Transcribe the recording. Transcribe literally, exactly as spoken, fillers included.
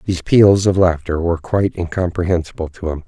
These peals of laughter were quite incomprehensible to him.